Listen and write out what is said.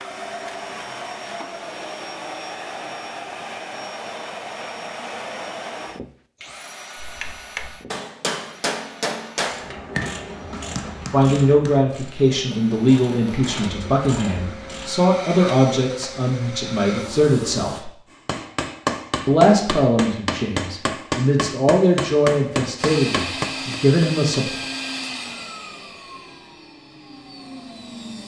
Finding no gratification in the legal impeachment of Buckingham, sought other objects on which it might exert itself. The last Parliament of James, amidst all their joy and festivity, had given him a support.